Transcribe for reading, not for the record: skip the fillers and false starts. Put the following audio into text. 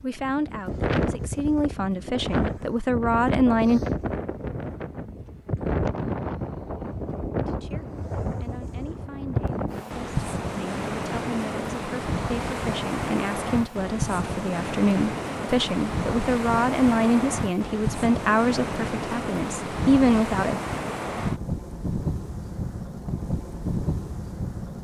We found out that he was exceedingly fond of fishing, that with a rod and line to cheer him, and on any fine day when all this was happening, I would tell him that it was a perfect day for fishing, and ask him to let us off for the afternoon. Fishing, that with a rod and line in his hand he would spend hours of perfect happiness, even without it.